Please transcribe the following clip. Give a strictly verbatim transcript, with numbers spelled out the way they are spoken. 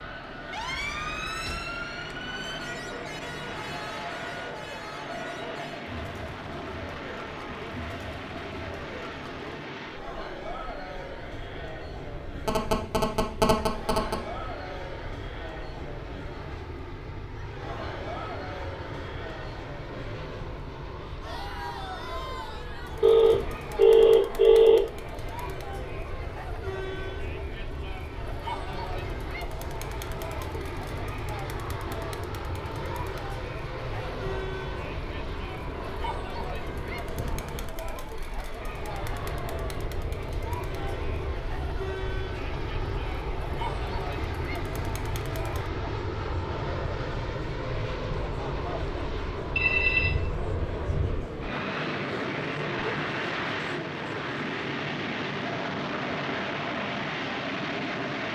(no speech)